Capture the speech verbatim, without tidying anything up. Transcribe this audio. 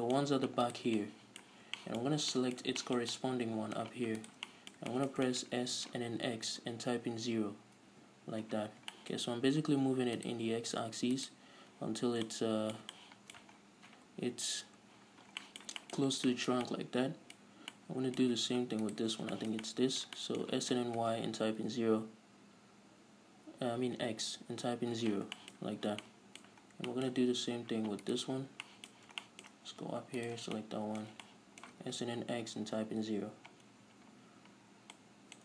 the ones at the back here, and I'm going to select its corresponding one up here. I'm going to press S and then X and type in zero, like that. Okay, so I'm basically moving it in the X axis until it's uh, it's close to the trunk, like that. I'm going to do the same thing with this one. I think it's this. So S and then Y and type in zero. Uh, I mean X and type in zero, like that. And we're going to do the same thing with this one. Let's go up here, select that one, S and then X and type in zero.